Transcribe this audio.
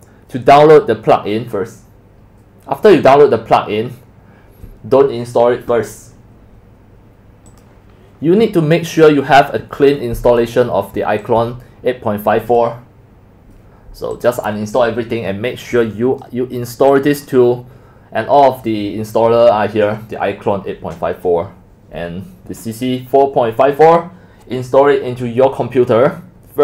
to download the plugin first. After you download the plugin, don't install it first. You need to make sure you have a clean installation of the iClone 8.54. So just uninstall everything and make sure you install this tool, and all of the installer are here, the iClone 8.54 and the CC 4.54. Install it into your computer.